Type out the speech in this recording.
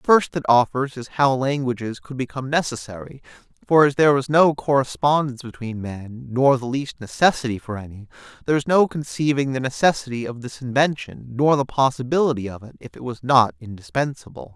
First it offers is how languages could become necessary, for as there was no correspondence between men, nor the least necessity for any, there is no conceiving the necessity of this invention, nor the possibility of it, if it was not indispensable.